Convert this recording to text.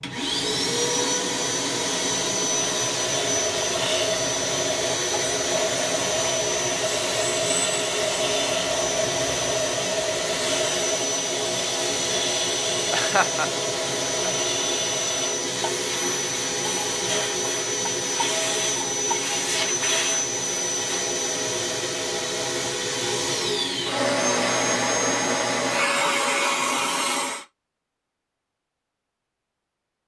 (no speech)